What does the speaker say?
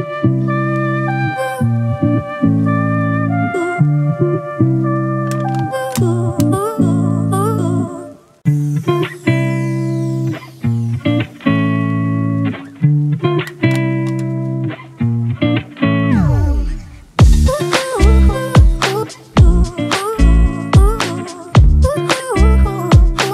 (no speech)